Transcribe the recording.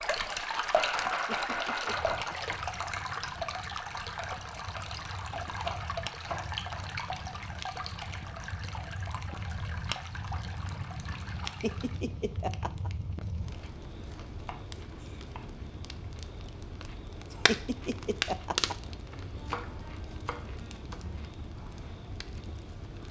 (no speech)